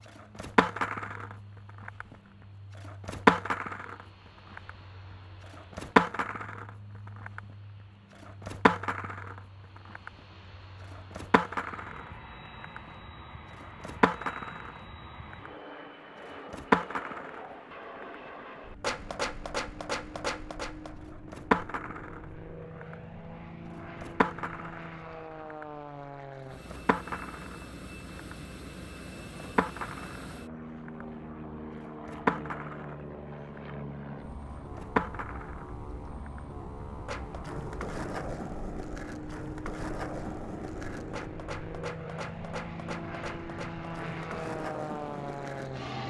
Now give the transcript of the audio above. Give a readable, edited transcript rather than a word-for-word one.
(no speech)